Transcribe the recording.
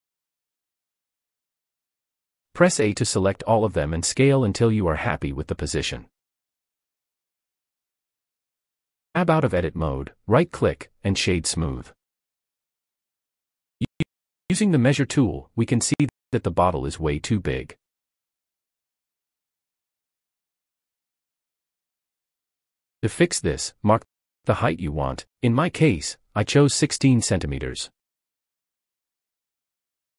Press A to select all of them and scale until you are happy with the position. Tab out of edit mode, right-click, and shade smooth. Using the measure tool, we can see that the bottle is way too big. To fix this, mark the height you want. In my case, I chose 16 centimeters.